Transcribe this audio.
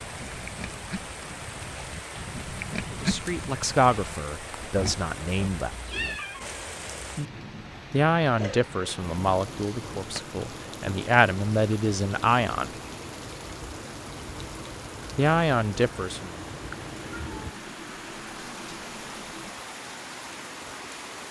The discrete lexicographer does not name them. The ion differs from the molecule, the corpuscle, and the atom in that it is an ion. The ion differs from